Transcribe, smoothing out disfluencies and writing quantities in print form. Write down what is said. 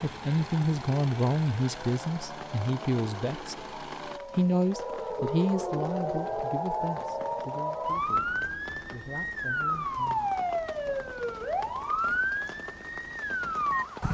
If anything has gone wrong in his business and he feels vexed, he knows that he is liable to give offense to these people without ever intending.